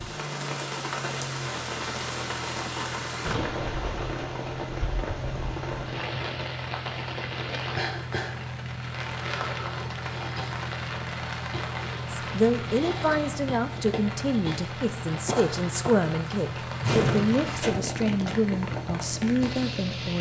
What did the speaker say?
Though ill-advised enough to continue to hiss and switch and squirm and kick, yet the lips of a strange woman are smoother than oil.